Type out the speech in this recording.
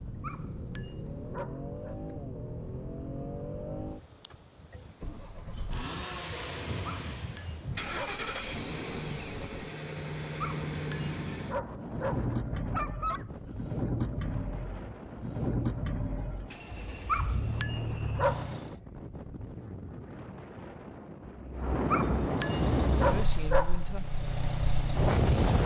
Winter.